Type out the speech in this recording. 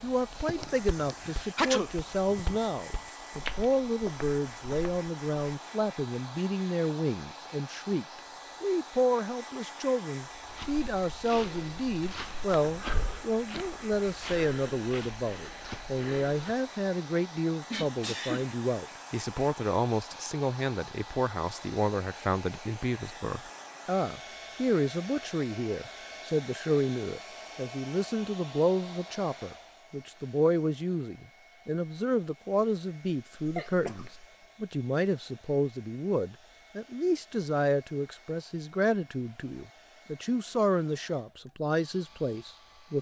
You are quite big enough to support yourselves now." The poor little birds lay on the ground flapping and beating their wings, and shrieked, "We poor helpless children! Feed ourselves indeed! Well, don't let us say another word about it. Only I have had a great deal of trouble to find you out." He supported almost single-handed a poorhouse the order had founded in Petersburg. "Ah, here is a butchery here," said the Chourineur, as he listened to the blow of the chopper which the boy was using, and observed the quarters of beef through the curtains; but you might have supposed that he would, at least, desire to express his gratitude to you, that you saw in the shop supplies his place with